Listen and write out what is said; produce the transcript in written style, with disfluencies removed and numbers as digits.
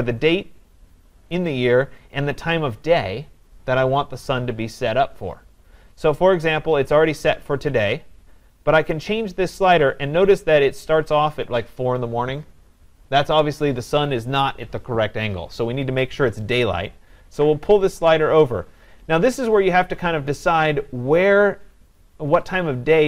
the date in the year and the time of day that I want the sun to be set up for. So for example, it's already set for today, but I can change this slider and notice that it starts off at like 4 in the morning. That's obviously the sun is not at the correct angle, so we need to make sure it's daylight. So we'll pull this slider over. Now this is where you have to kind of decide what time of day